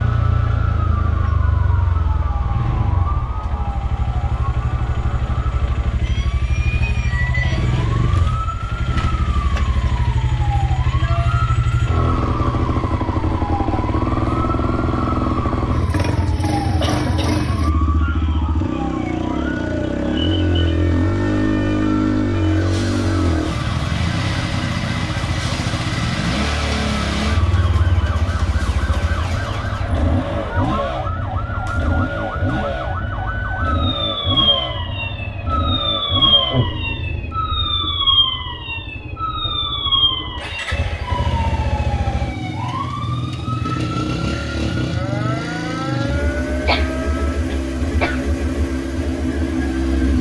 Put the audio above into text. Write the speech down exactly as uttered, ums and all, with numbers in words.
(no speech)